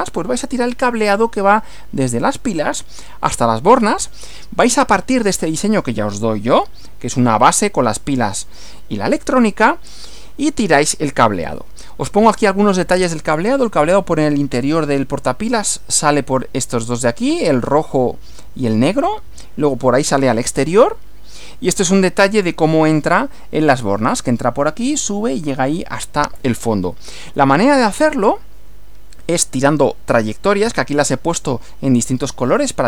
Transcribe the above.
pues vais a tirar el cableado que va desde las pilas hasta las bornas. Vais a partir de este diseño que ya os doy yo, que es una base con las pilas y la electrónica, y tiráis el cableado. Os pongo aquí algunos detalles del cableado. El cableado por el interior del portapilas sale por estos dos de aquí, el rojo y el negro. Luego por ahí sale al exterior. Y esto es un detalle de cómo entra en las bornas, que entra por aquí, sube y llega ahí hasta el fondo. La manera de hacerlo es tirando trayectorias, que aquí las he puesto en distintos colores para